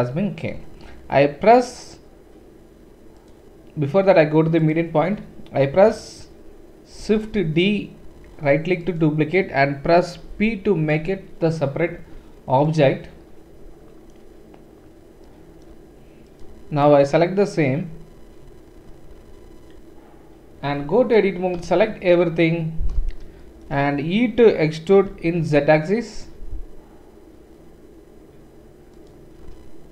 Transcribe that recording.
has been k. I press, before that I go to the median point, I press Shift D, right click to duplicate, and press P to make it the separate object. Now I select the same and go to edit mode, select everything and E to extrude in Z axis.